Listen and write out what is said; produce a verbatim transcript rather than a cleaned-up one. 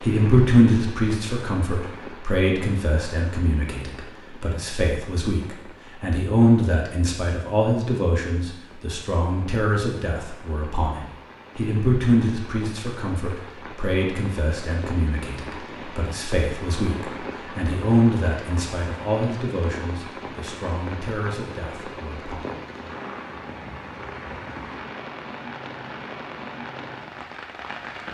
He importuned his priests for comfort, prayed, confessed, and communicated, but his faith was weak, and he owned that, in spite of all his devotions, the strong terrors of death were upon him. He importuned his priests for comfort, prayed, confessed, and communicated, but his faith was weak, and he owned that, in spite of all his devotions, the strong terrors of death were upon him.